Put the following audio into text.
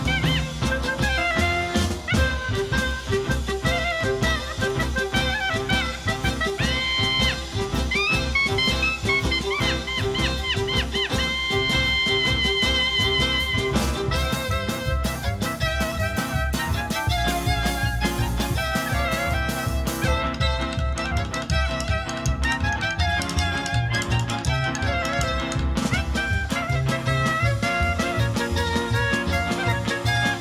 (no speech)